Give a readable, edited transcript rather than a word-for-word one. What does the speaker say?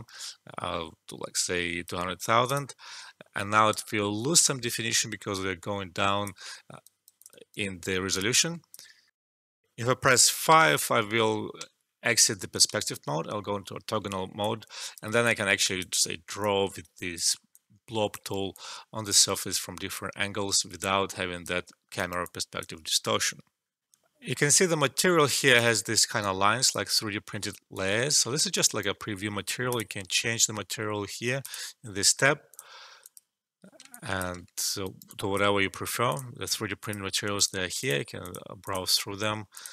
to like say 200,000, and now it will lose some definition because we're going down in the resolution. If I press 5, I will exit the perspective mode. I'll go into orthogonal mode, and then I can actually say draw with this blob tool on the surface from different angles without having that camera perspective distortion. You can see the material here has this kind of lines like 3D printed layers. So this is just like a preview material. You can change the material here in this tab, and so to whatever you prefer. The 3D printed materials that are here, you can browse through them